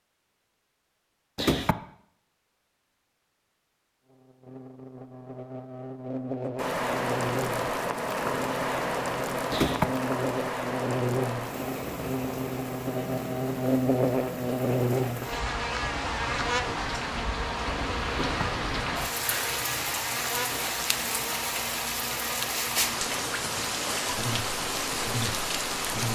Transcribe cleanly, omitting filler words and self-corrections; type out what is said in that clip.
(no speech)